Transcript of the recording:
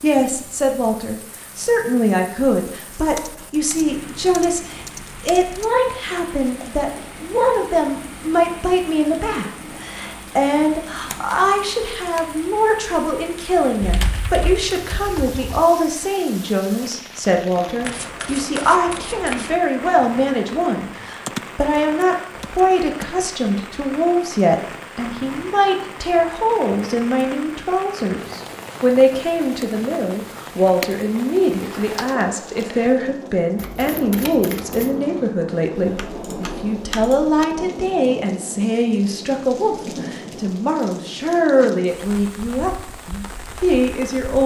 "Yes," said Walter, "certainly I could, but you see, Jonas, it might happen that one of them might bite me in the back, and I should have more trouble in killing them." "But you should come with me all the same, Jonas," said Walter. "You see, I can very well manage one, but I am not quite accustomed to wolves yet, and he might tear holes in my new trousers." When they came to the mill, Walter immediately asked if there had been any wolves in the neighborhood lately. "If you tell a lie today and say you struck a wolf, tomorrow surely it will eat you up. He is your